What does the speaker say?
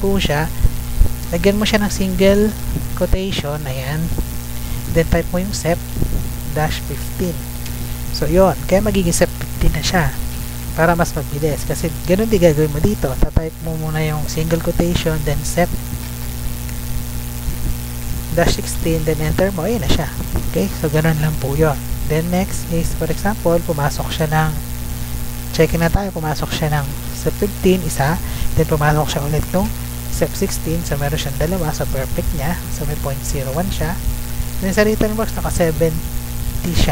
po siya, lagyan mo siya ng single quotation, ayan, then type mo yung sep -15. So yun, kaya magiging sep 15 na siya para mas mabilis, kasi ganun din gagawin mo dito, tatype mo muna yung single quotation, then sep -16, then enter mo, ayun na siya. Okay, so ganun lang po yun. Then next is, for example, pumasok siya ng, checkin na tayo, pumasok siya ng sep 15, isa, then pumasok siya ulit nung sep 16, so meron siyang dalawa, so perfect niya, so may 0.01 siya. Then sa written works, naka 70 siya.